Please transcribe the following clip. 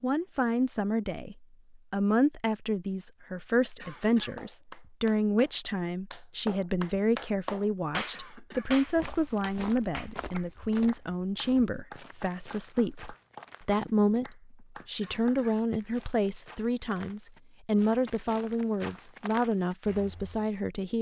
One fine summer day, a month after these her first adventures, during which time she had been very carefully watched, the princess was lying on the bed in the queen's own chamber, fast asleep. That moment she turned around in her place 3 times, and muttered the following words, loud enough for those beside her to hear.